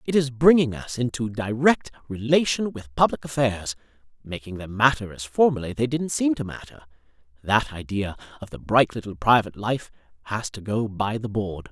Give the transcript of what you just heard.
It is bringing us into direct relation with public affairs, making them matter as formerly they didn't seem to matter. That idea of the bright little private life has to go by the board.